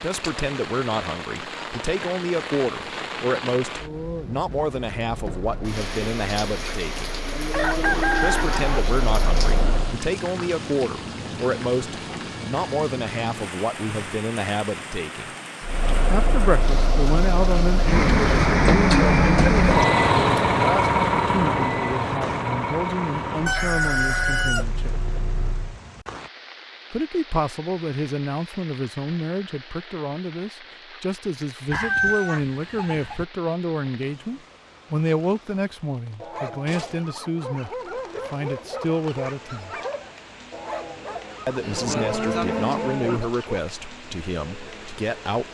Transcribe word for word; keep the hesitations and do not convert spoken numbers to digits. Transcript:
Just pretend that we're not hungry. We take only a quarter, or at most, not more than a half of what we have been in the habit of taking. Just pretend that we're not hungry. We take only a quarter, or at most, not more than a half of what we have been in the habit of taking. After breakfast, we went out on an indulging in unceremonious companionship. Could it be possible that his announcement of his own marriage had pricked her onto this, just as his visit to her when in liquor may have pricked her onto her engagement? When they awoke the next morning, they glanced into Sue's milk to find it still without a tinge. That Missus Nestor did not renew her request to him to get out